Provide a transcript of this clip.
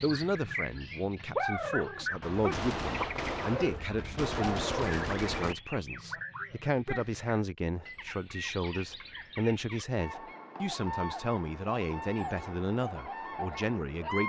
There was another friend, one Captain Fawkes, at the lodge with them, and Dick had at first been restrained by this man's presence. The Count put up his hands again, shrugged his shoulders, and then shook his head. You sometimes tell me that I ain't any better than another, or generally a great